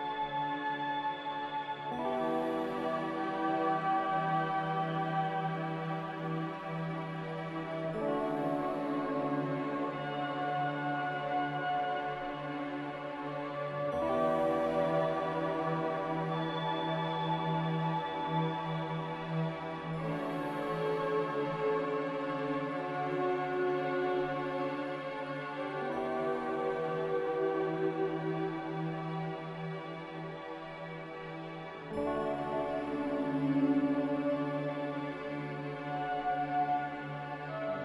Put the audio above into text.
(no speech)